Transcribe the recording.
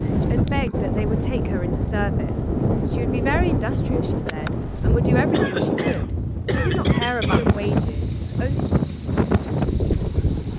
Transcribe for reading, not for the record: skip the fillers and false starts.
and begged that they would take her into service. She would be very industrious, she said, and would do everything she could. She did not care about wages, only